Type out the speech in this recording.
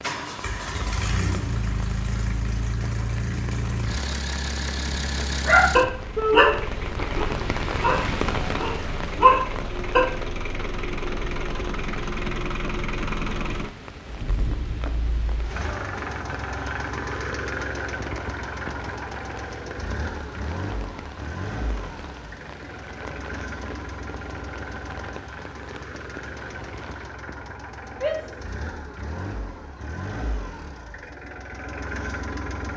(no speech)